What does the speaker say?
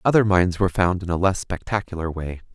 Other mines were found in a less spectacular way.